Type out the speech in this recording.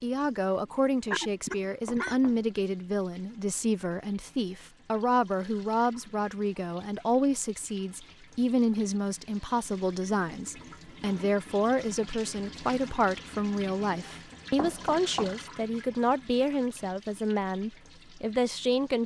Iago, according to Shakespeare, is an unmitigated villain, deceiver, and thief, a robber who robs Rodrigo and always succeeds even in his most impossible designs, and therefore is a person quite apart from real life. He was conscious that he could not bear himself as a man if the strain continued.